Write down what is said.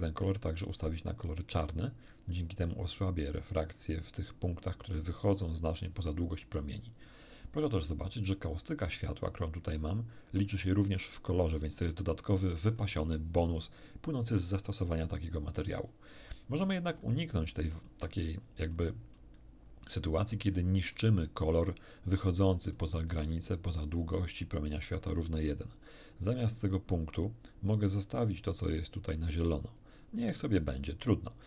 ten kolor także ustawić na kolor czarny. Dzięki temu osłabię refrakcję w tych punktach, które wychodzą znacznie poza długość promieni. Proszę też zobaczyć, że kaustyka światła, którą tutaj mam, liczy się również w kolorze, więc to jest dodatkowy, wypasiony bonus płynący z zastosowania takiego materiału. Możemy jednak uniknąć tej takiej jakby sytuacji, kiedy niszczymy kolor wychodzący poza granicę, poza długości promienia światła równe 1. Zamiast tego punktu mogę zostawić to, co jest tutaj na zielono. Niech sobie będzie, trudno.